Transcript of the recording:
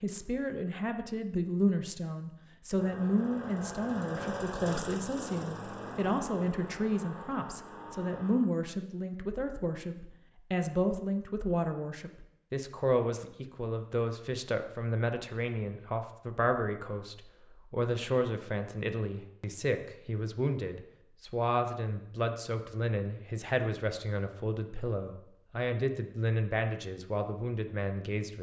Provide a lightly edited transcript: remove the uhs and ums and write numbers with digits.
His spirit inhabited the lunar stone, so that moon and stone worship were closely associated. It also entered trees and crops, so that moon worship linked with earth worship, as both linked with water worship. This coral was the equal of those fished up from the Mediterranean off the Barbary coast, or the shores of France and Italy. Sick, he was wounded. Swathed in blood-soaked linen, his head was resting on a folded pillow. I undid the linen bandages, while the wounded man gazed